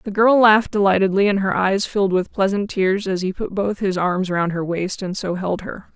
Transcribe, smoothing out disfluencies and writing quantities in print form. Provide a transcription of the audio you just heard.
The girl laughed delightedly, and her eyes filled with pleasant tears as he put both his arms round her waist and so held her.